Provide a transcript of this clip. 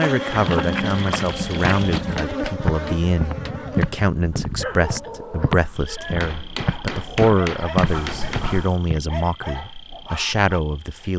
When I recovered, I found myself surrounded by the people of the inn. Their countenance expressed a breathless terror, but the horror of others appeared only as a mockery, a shadow of the feeling